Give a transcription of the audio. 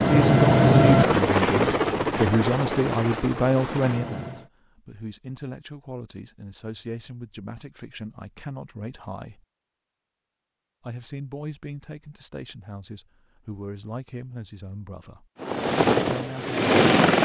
He hasn't got the for whose honesty I would be bail to any amount, but whose intellectual qualities in association with dramatic fiction I cannot rate high. I have seen boys being taken to station houses who were as like him as his own brother.